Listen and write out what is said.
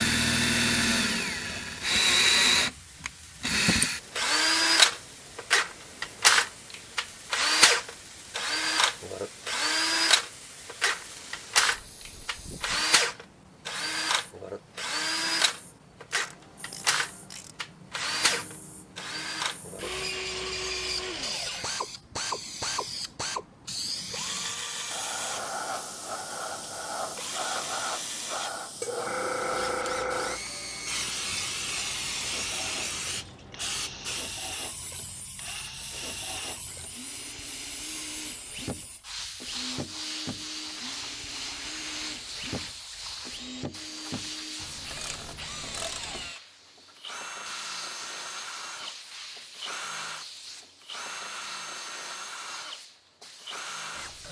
(no speech)